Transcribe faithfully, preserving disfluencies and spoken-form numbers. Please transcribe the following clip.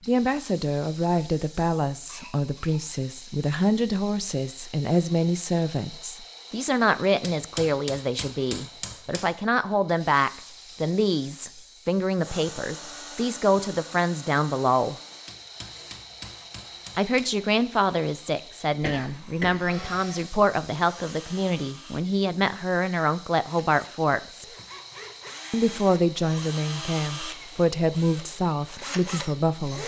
The ambassador arrived at the palace of the princess with a hundred horses and as many servants. "These are not written as clearly as they should be, but if I cannot hold them back, then these," fingering the papers, "these go to the friends down below." "I've heard your grandfather is sick," said Nan, remembering Tom's report of the health of the community when he had met her and her uncle at Hobart Forks. Before they joined the main camp, for it had moved south, looking for buffalo.